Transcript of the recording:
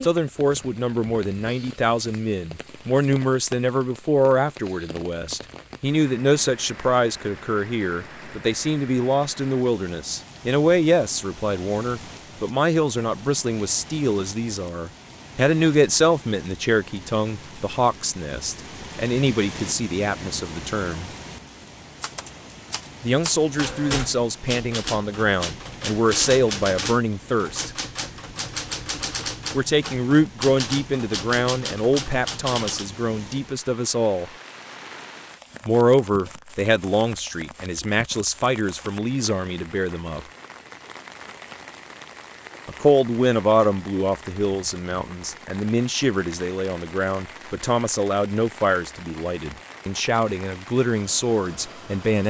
Southern force would number more than 90,000 men, more numerous than ever before or afterward in the West. He knew that no such surprise could occur here, but they seemed to be lost in the wilderness. "In a way, yes," replied Warner, "but my hills are not bristling with steel as these are." Chattanooga itself meant in the Cherokee tongue the hawk's nest, and anybody could see the aptness of the term. The young soldiers threw themselves panting upon the ground, and were assailed by a burning thirst. "We're taking root, growing deep into the ground, and old Pap Thomas has grown deepest of us all." Moreover, they had Longstreet and his matchless fighters from Lee's army to bear them up. A cold wind of autumn blew off the hills and mountains, and the men shivered as they lay on the ground, but Thomas allowed no fires to be lighted. And shouting and of glittering swords and bayonets